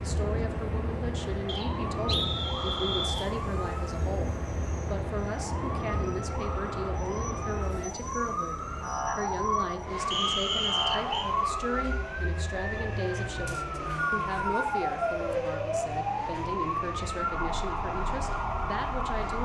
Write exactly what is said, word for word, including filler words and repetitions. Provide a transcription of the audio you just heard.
The story of her womanhood should indeed be told if we would study her life as a whole. But for us who can in this paper deal only with her romantic girlhood, her young life is to be taken as a type of the stirring and extravagant days of chivalry. "We have no fear," Philida Harvey said, bending in courteous recognition of her interest. "That which I do